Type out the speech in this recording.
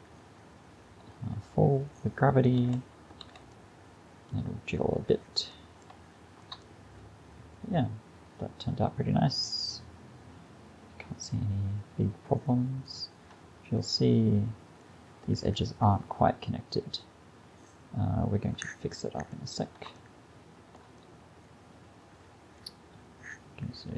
full with gravity, and it'll jiggle a bit. Yeah, that turned out pretty nice. Can't see any big problems. You'll see these edges aren't quite connected. We're going to fix it up in a sec.